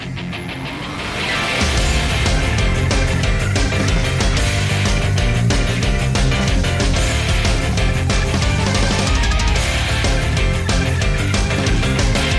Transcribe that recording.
(no speech)